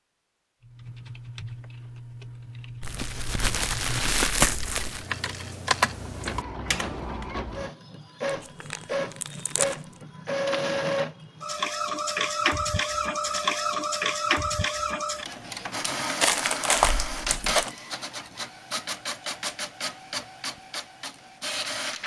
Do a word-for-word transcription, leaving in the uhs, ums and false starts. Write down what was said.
(no speech)